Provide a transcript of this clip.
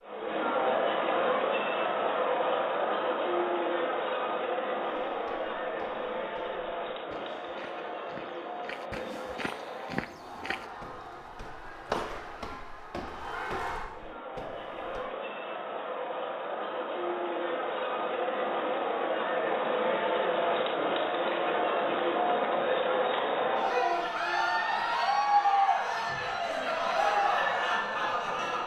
(no speech)